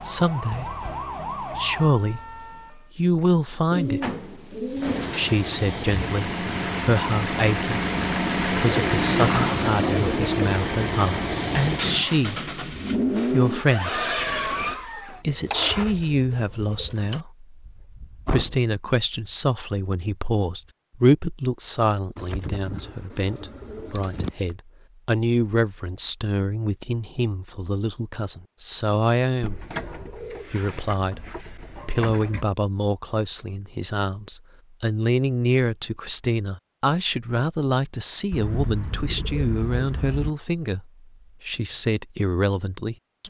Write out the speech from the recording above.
Someday, surely, you will find it, she said gently, her heart aching because of the sudden hardening of his mouth and arms. And she, your friend, is it she you have lost now? Christina questioned softly when he paused. Rupert looked silently down at her bent, bright head, a new reverence stirring within him for the little cousin. So I am, he replied, pillowing Baba more closely in his arms, and leaning nearer to Christina. I should rather like to see a woman twist you around her little finger, she said irrelevantly.